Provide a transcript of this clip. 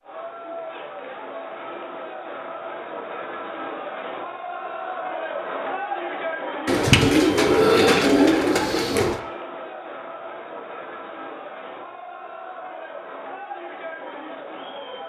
(no speech)